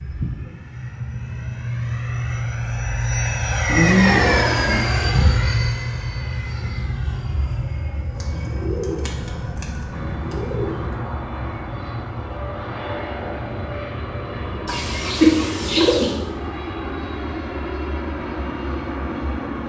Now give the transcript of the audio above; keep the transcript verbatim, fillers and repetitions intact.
(no speech)